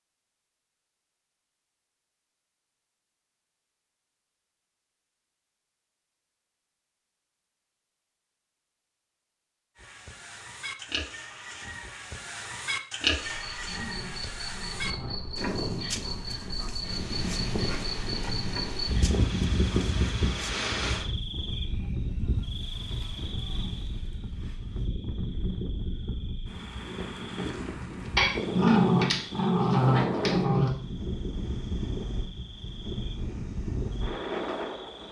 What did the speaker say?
(no speech)